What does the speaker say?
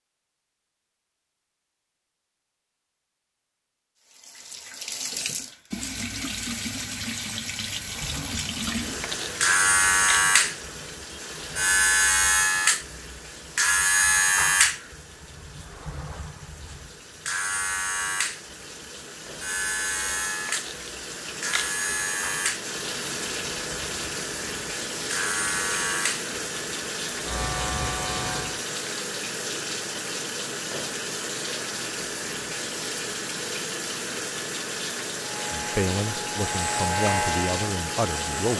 Phelan, looking from one to the other in utter bewilderment.